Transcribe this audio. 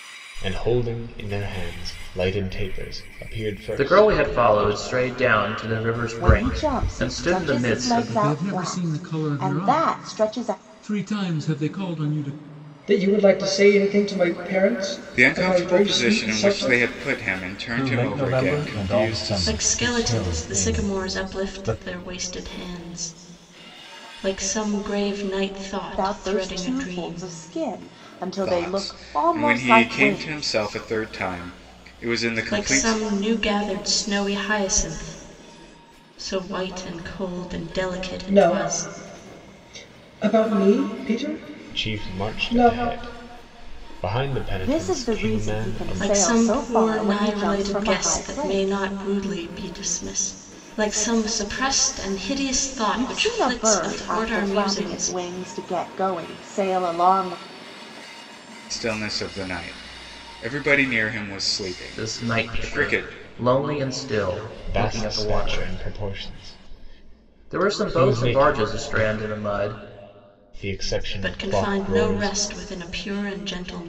and holding in their hands lighted tapers, appeared first. The girl we had followed strayed down to the river's brink and stood in the midst of the... They have never seen the color of your eye. That stretches out. 3 times have they called on you to... That you would like to say anything to my parents? The uncomfortable position in which they had put him and turned him over again confused him. Like skeletons, the sycamores uplifted their wasted hands. Like some grave night thought threading a dream. Of skin until they look almost like wings. And when he came to himself a 3rd time, it was in the complete... Like some new-gathered snowy hyacinth. So white and cold and delicate it was. About me, Peter? Chief marched ahead. Behind the penitents came a man like some poor, nigh-related guest that may not rudely be dismissed. Like some suppressed and hideous thought which flits athwart our musings. Its wings to get going, sail along. Stillness of the night. Everybody near him was sleeping. This night cricket, lonely and still, looking at the water in proportions. There were some boats and barges astrand in the mud. The exception but can find no rest within a pure and gentle